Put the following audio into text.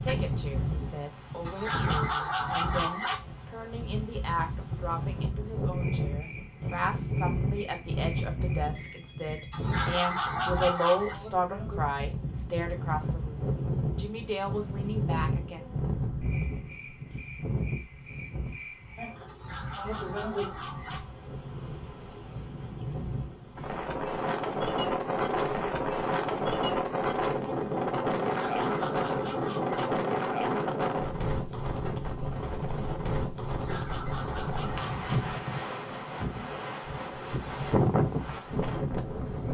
Take it too, he said, over his shoulder, and then, turning in the act of dropping into his own chair, paused suddenly at the edge of the desk instead, and, with a low, startled cry, stared across the room. Jimmie Dale was leaning back against